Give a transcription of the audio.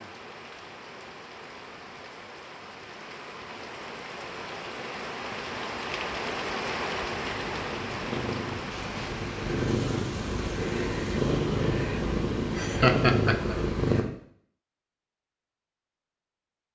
(no speech)